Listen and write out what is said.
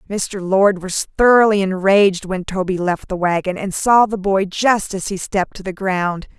Mr. Lord was thoroughly enraged when Toby left the wagon and saw the boy just as he stepped to the ground.